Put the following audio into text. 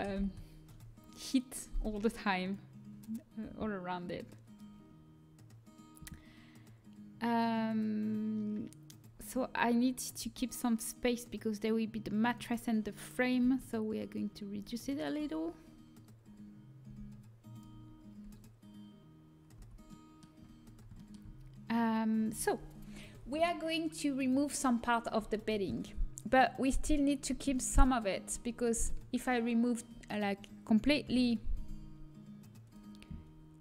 hit all the time all around it. So I need to keep some space because there will be the mattress and the frame, so we are going to reduce it a little. So we are going to remove some part of the bedding, but we still need to keep some of it, because if I remove like completely